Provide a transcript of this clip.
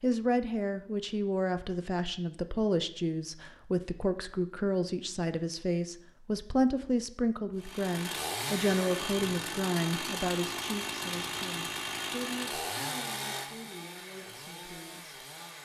His red hair, which he wore after the fashion of the Polish Jews, with the corkscrew curls each side of his face, was plentifully sprinkled with gray, a general coating of grime about his cheeks and his chin.